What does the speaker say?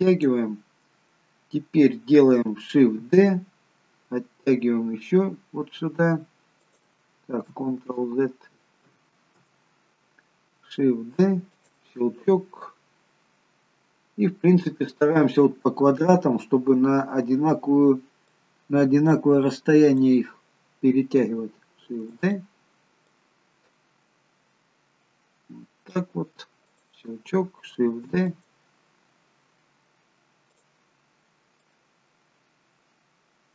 Оттягиваем. Теперь делаем Shift-D. Оттягиваем еще вот сюда. Так, Ctrl-Z. Shift-D. Щелчок. И в принципе стараемся вот по квадратам, чтобы на одинаковое расстояние их перетягивать. Shift-D. Вот так вот. Щелчок. Shift-D.